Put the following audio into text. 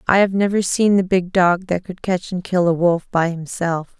I have never seen the big dog that could catch and kill a wolf by himself.